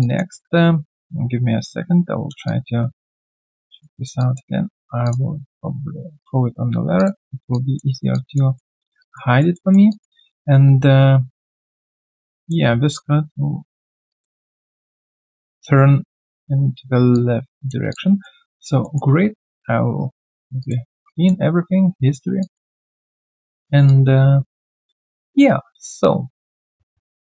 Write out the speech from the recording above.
Next, give me a second. I will try to check this out again. I will probably throw it on the layer. It will be easier to hide it for me. And yeah, this cut will turn into the left direction. So great. I will clean everything, history, and yeah. So